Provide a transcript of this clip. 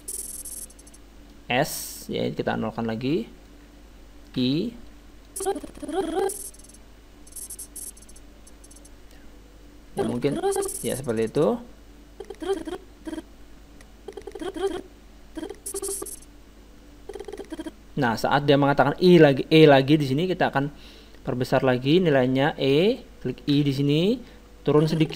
S, ya kita nolkan lagi. I. Ya mungkin ya seperti itu. Nah, saat dia mengatakan E lagi di sini, kita akan perbesar lagi nilainya E, klik I di sini, turun sedikit.